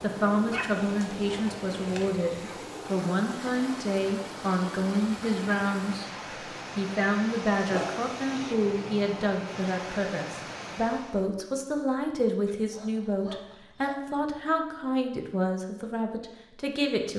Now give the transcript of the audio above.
The farmer's troubling patience was rewarded, for one fine day, on going his rounds, he found the badger caught in a pool he had dug for that purpose. Bad-Boats was delighted with his new boat, and thought how kind it was of the rabbit to give it to